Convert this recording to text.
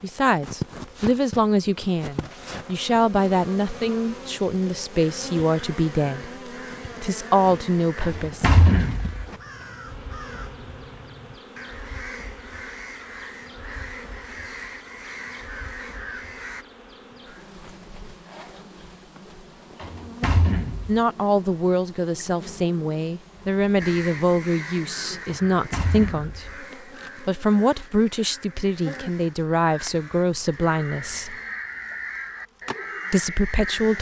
Besides, live as long as you can. You shall by that nothing shorten the space you are to be dead. 'Tis all to no purpose. Not all the world go the self same way. The remedy the vulgar use is not to think on't. But from what brutish stupidity can they derive so gross a blindness? 'Tis a perpetual